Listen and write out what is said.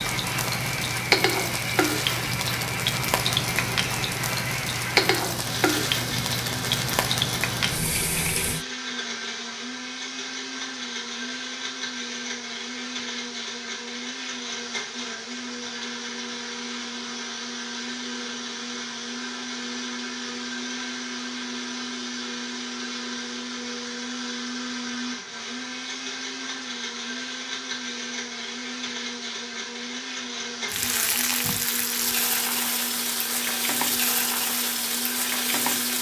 (no speech)